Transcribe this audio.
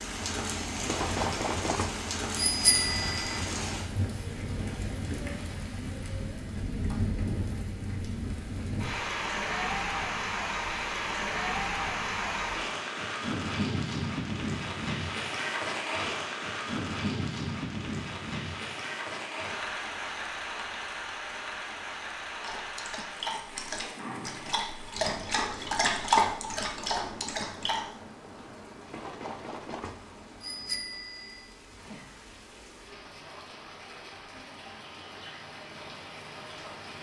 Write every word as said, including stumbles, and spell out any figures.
(no speech)